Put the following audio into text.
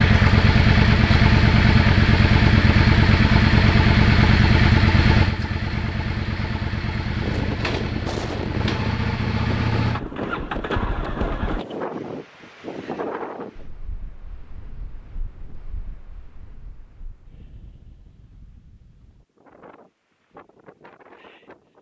(no speech)